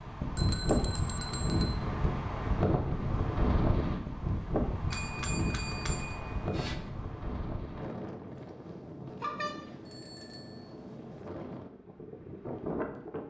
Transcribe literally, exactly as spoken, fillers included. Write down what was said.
(no speech)